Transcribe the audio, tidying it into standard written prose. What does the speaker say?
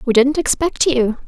We didn't expect you.